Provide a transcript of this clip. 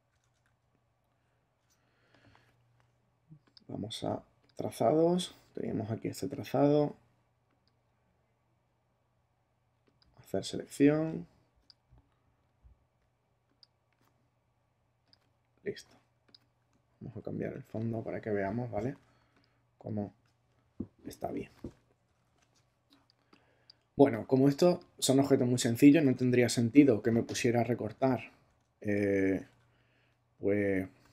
Vamos a trazados. Tenemos aquí este trazado. Hacer selección. Listo. Vamos a cambiar el fondo para que veamos, ¿vale? Cómo está bien. Bueno, como estos son objetos muy sencillos, no tendría sentido que me pusiera a recortar pues